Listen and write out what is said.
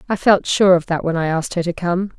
I felt sure of that when I asked her to come.